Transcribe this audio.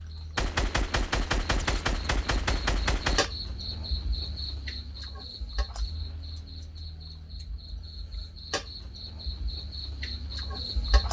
(no speech)